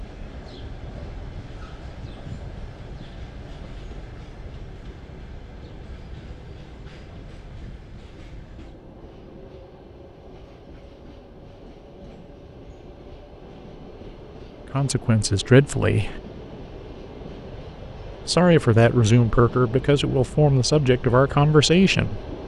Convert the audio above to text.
Consequences dreadfully. Sorry for that, resumed Perker, because it will form the subject of our conversation.